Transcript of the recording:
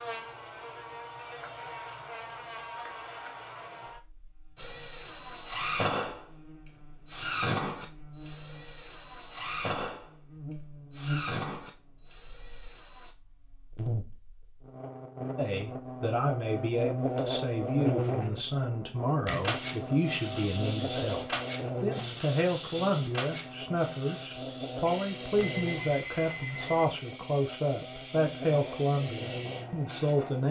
That I may be able to save you from the sun tomorrow if you should be in need of help. This to Hail Columbia, Snuffers. Polly, please move that cup and saucer close up. That's Hail Columbia. The Sultan